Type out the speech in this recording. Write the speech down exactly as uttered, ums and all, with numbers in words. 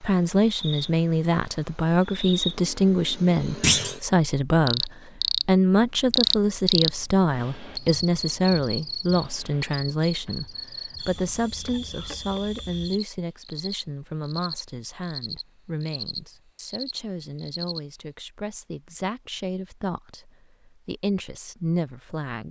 translation is mainly that of the biographies of distinguished men cited above, and much of the felicity of style is necessarily lost in translation, but the substance of solid and lucid exposition from a master's hand remains, so chosen as always to express the exact shade of thought. The interest never flags.